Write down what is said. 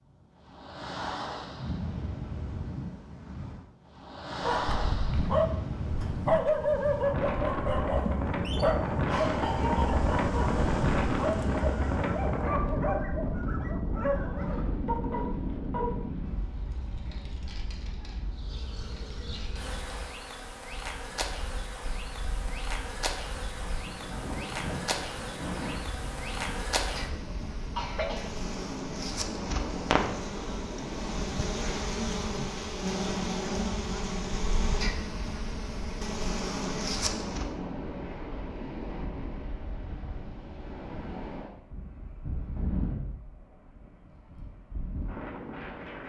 (no speech)